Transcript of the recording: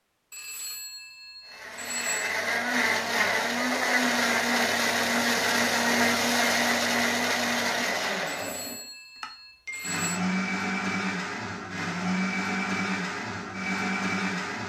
(no speech)